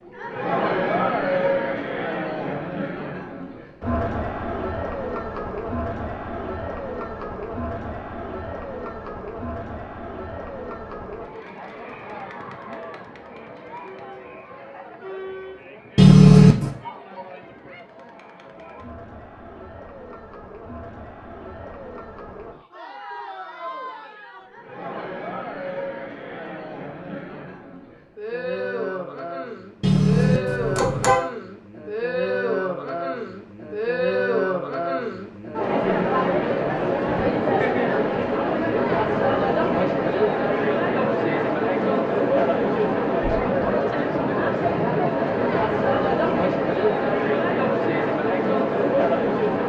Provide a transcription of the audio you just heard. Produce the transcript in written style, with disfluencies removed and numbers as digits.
(no speech)